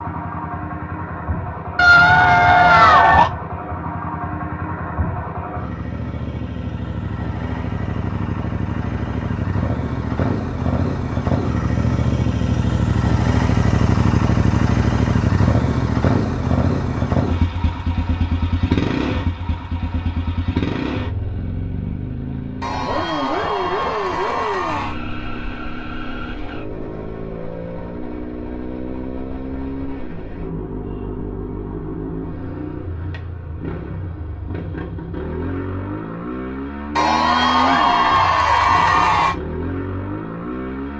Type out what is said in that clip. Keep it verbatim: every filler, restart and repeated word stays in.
(no speech)